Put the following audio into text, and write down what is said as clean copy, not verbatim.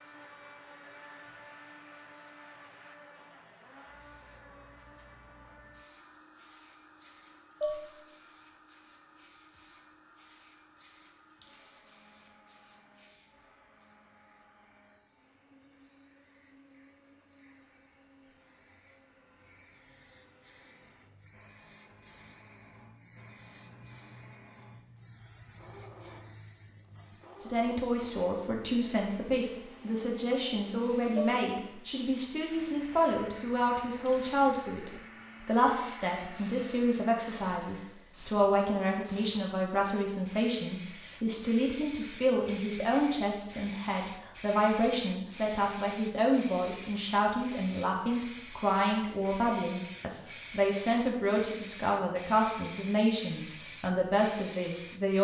At any toy store for 2 cents apiece. The suggestions already made should be studiously followed throughout his whole childhood. The last step in this series of exercises to awaken recognition of vibratory sensations is to lead him to feel in his own chest and head the vibrations set up by his own voice in shouting and laughing, crying or babbling. They sent abroad to discover the customs of nations, and the best of this, they